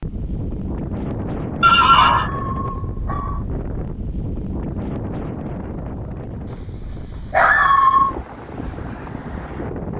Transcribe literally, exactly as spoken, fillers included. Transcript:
(no speech)